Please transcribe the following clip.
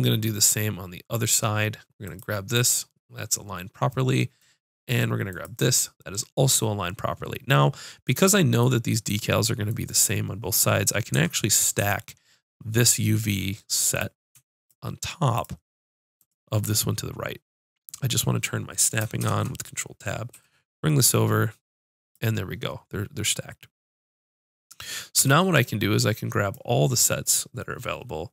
I'm going to do the same on the other side. We're going to grab this. That's aligned properly. And we're going to grab this. That is also aligned properly. Now, because I know that these decals are going to be the same on both sides, I can actually stack this UV set on top of this one to the right. I just want to turn my snapping on with Control Tab, bring this over, and there we go. They're stacked. So now what I can do is I can grab all the sets that are available